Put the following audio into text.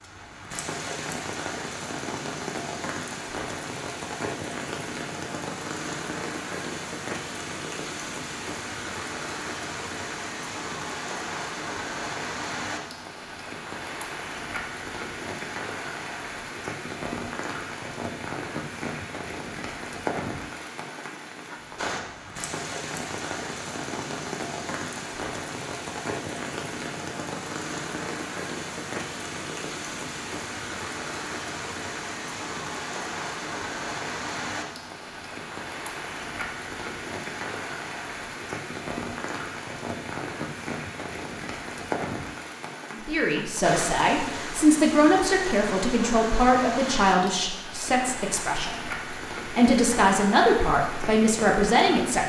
Theory, so say, since the grown-ups are careful to control part of the childish sex expression, and to disguise another part by misrepresenting its sex